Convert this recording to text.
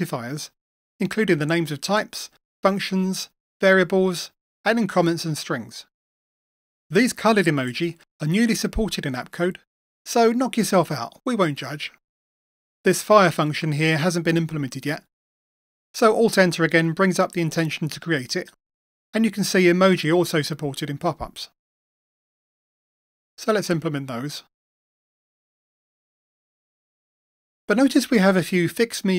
specifiers, including the names of types, functions, variables, adding comments and strings. These coloured emoji are newly supported in AppCode, so knock yourself out, we won't judge. This fire function here hasn't been implemented yet, so Alt-Enter again brings up the intention to create it, and you can see emoji also supported in pop-ups. So let's implement those. But notice we have a few Fix Me